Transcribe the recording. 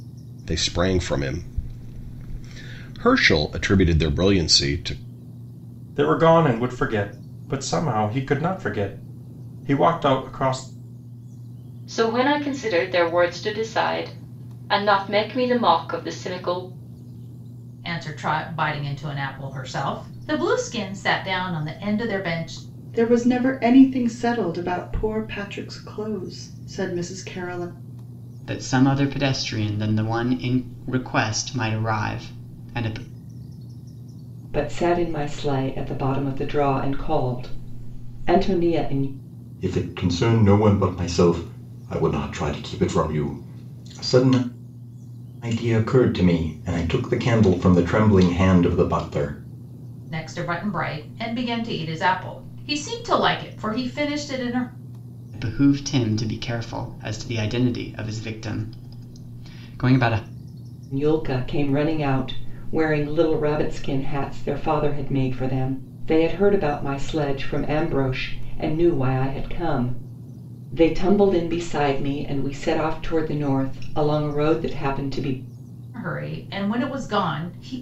They sprang from him. Herschel attributed their brilliancy to... They were gone and would forget, but somehow he could not forget. He walked out across... So when I considered their words to decide, and not make me the mock of the cynical... answered Trot, biting into an apple herself. The Blueskins sat down on the end of their bench. There was never anything settled about poor Patrick's clothes, said Mrs. Carolyn. That some other pedestrian than the one in request might arrive, and but sat in my sleigh at the bottom of the draw and called, Antonia and... If it concerned no one but myself, I would not try to keep it from you. A sudden idea occurred to me, and I took the candle from the trembling hand of the butler. Next to Button Bright, and began to eat his apple. He seemed to like it, for he finished it in a... It behooved him to be careful as to the identity of his victim. Going about a... Yulka came running out, wearing little rabbit-skin hats their father had made for them. They had heard about my sledge from Ambrosch, and knew why I had come. They tumbled in beside me, and we set off toward the north, along a road that happened to be... Hurry, and when it was gone, he...